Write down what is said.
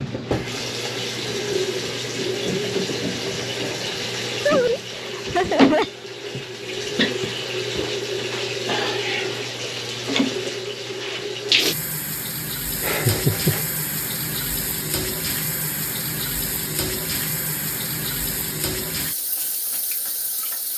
(no speech)